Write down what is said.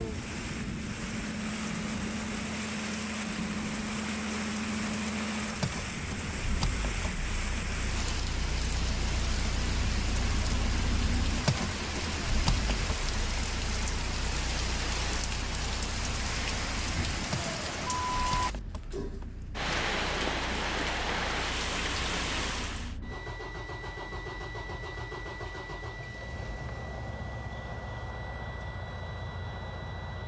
(no speech)